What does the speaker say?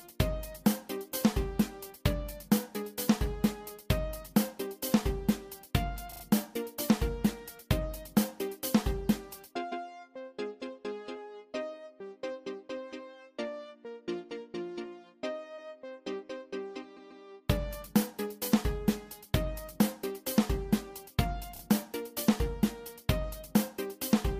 (no speech)